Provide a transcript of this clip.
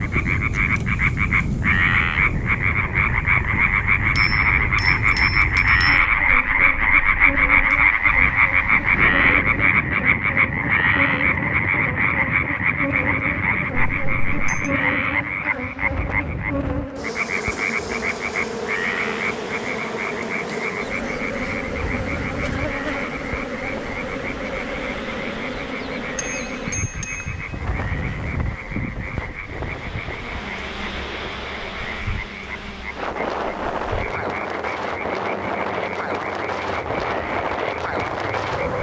(no speech)